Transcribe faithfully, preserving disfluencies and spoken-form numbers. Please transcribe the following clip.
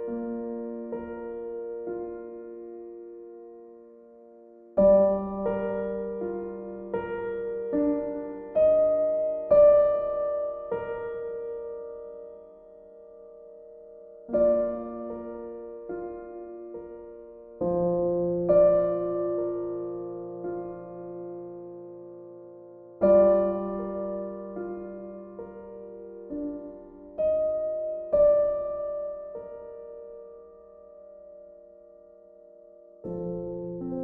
(no speech)